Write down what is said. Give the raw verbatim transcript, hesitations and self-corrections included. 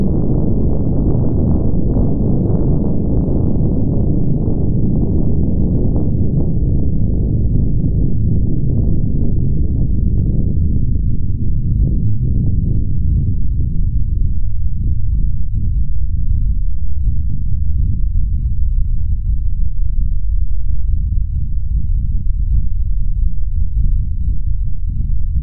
(no speech)